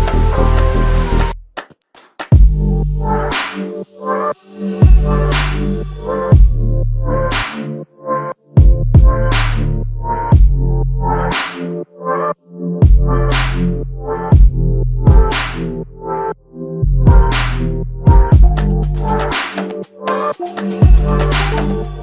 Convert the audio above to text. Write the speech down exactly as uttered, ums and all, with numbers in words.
(no speech)